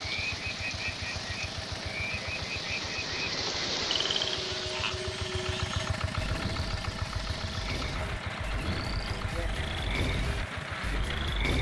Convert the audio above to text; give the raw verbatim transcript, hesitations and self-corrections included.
(no speech)